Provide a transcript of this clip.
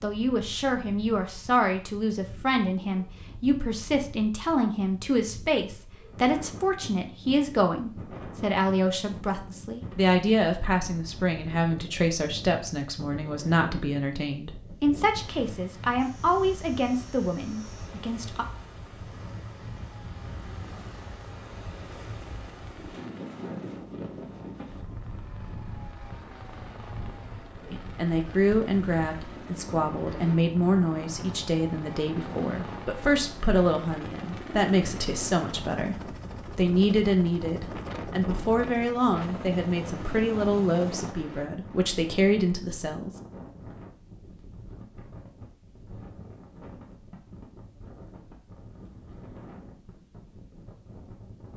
Though you assure him you are sorry to lose a friend in him, you persist in telling him to his face that it's fortunate he is going," said Alyosha breathlessly. The idea of passing the spring and having to trace our steps next morning was not to be entertained. "In such cases I am always against the woman, against all..." And they grew and grabbed and squabbled and made more noise each day than the day before. But first put a little honey in. That makes it taste so much better. They kneaded and kneaded, and before very long they had made some pretty little loaves of bee bread, which they carried into the cells.